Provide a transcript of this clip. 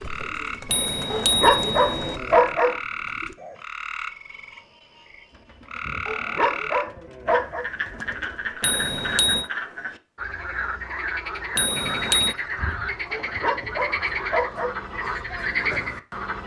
(no speech)